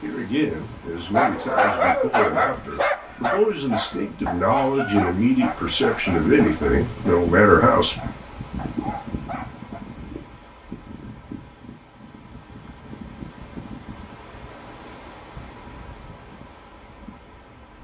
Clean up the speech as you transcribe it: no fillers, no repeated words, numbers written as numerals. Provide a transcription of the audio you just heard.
Here again, as many times before and after, the boy's instinctive knowledge and immediate perception of anything, no matter how